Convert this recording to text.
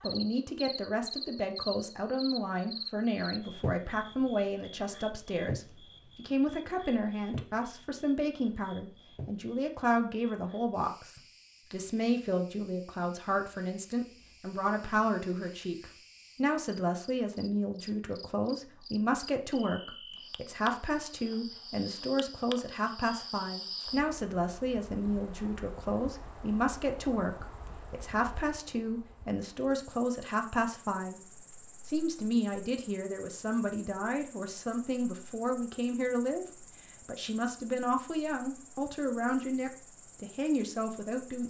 but we need to get the rest of the bedclothes out on the line for an airing before I pack them away in the chest upstairs." She came with a cup in her hand to ask for some baking powder, and Julia Cloud gave her the whole box. Dismay filled Julia Cloud's heart for an instant and brought a pallor to her cheek. "Now," said Leslie as the meal drew to a close, "we must get to work. It's 2:30, and the stores close at 5:30. Now," said Leslie as the meal drew to a close, "we must get to work. It's 2:30, and the stores close at 5:30. Seems to me I did hear there was somebody died or something before we came here to live. But she must have been awful young. Halter around your neck to hang yourself without doing